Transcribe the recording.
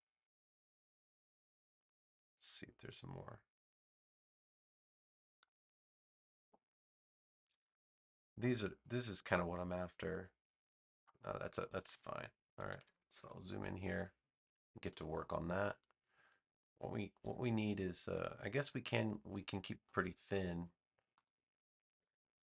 Let's see if there's some more. This is kind of what I'm after. No, that's fine. All right, so I'll zoom in here and get to work on that. What we need is I guess we can keep pretty thin.